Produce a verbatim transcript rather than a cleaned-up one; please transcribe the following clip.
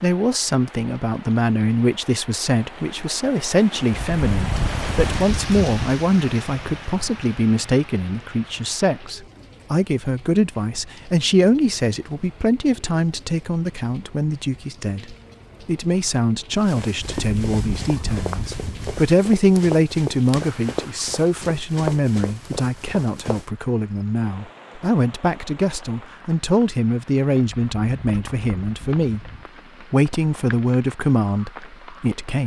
There was something about the manner in which this was said which was so essentially feminine that once more I wondered if I could possibly be mistaken in the creature's sex. I give her good advice, and she only says it will be plenty of time to take on the Count when the Duke is dead. It may sound childish to tell you all these details, but everything relating to Marguerite is so fresh in my memory that I cannot help recalling them now. I went back to Gaston and told him of the arrangement I had made for him and for me. Waiting for the word of command, it came.